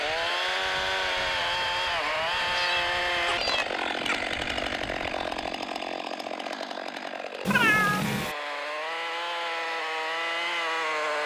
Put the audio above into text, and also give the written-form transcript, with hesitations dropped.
(no speech)